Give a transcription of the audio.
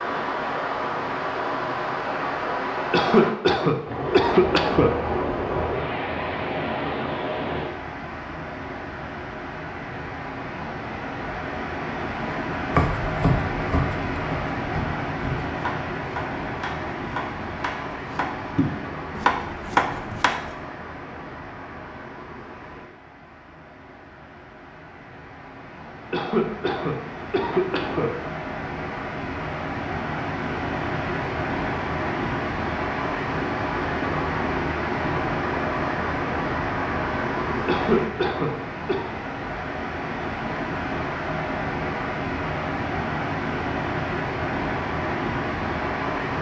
(no speech)